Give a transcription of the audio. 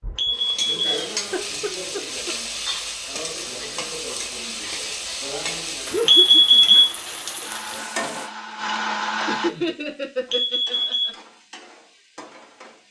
(no speech)